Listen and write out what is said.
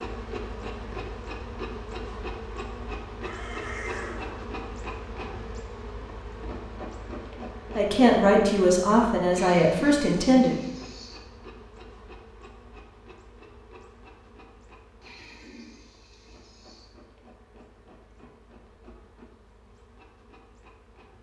I can't write to you as often as I at first intended.